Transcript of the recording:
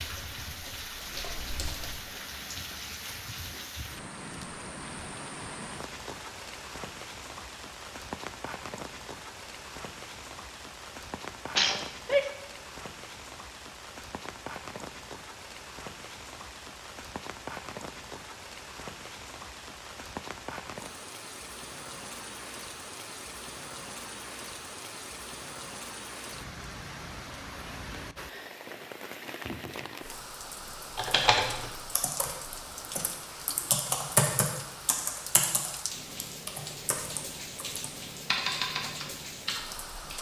(no speech)